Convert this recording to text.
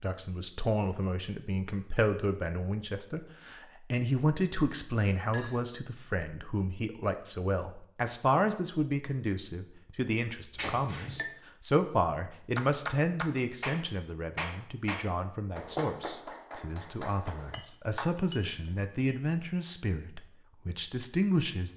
Jackson was torn with emotion at being compelled to abandon Winchester, and he wanted to explain how it was to the friend whom he liked so well. As far as this would be conducive to the interests of commerce, so far it must tend to the extension of the revenue to be drawn from that source. 'Tis to authorize a supposition that the adventurous spirit, which distinguishes